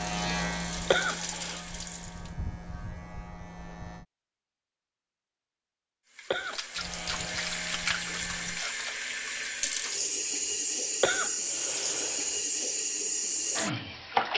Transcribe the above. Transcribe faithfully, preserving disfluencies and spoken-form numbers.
(no speech)